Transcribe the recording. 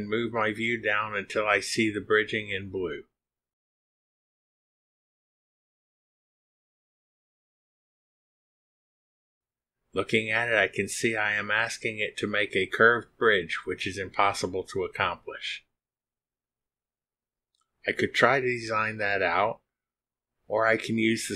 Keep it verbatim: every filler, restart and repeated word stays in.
Move my view down until I see the bridging in blue. Looking at it, I can see I am asking it to make a curved bridge, which is impossible to accomplish. I could try to design that out, or I can use the